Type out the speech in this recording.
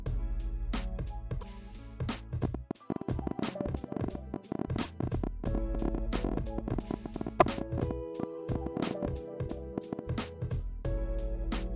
(no speech)